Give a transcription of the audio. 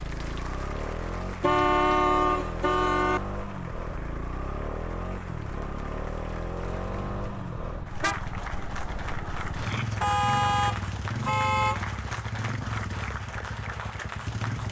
(no speech)